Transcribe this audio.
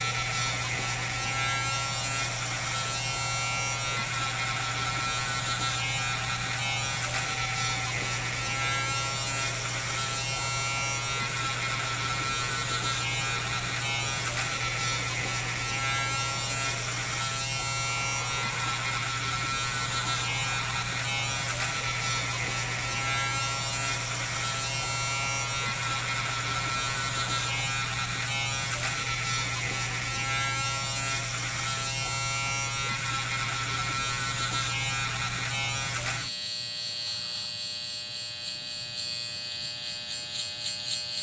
(no speech)